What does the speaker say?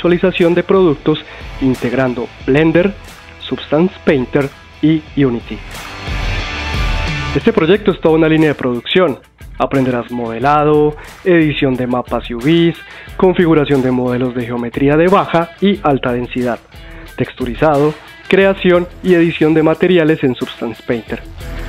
visualización de productos integrando Blender, Substance Painter y Unity. Este proyecto es toda una línea de producción. Aprenderás modelado, edición de mapas y UVs, configuración de modelos de geometría de baja y alta densidad, texturizado, creación y edición de materiales en Substance Painter.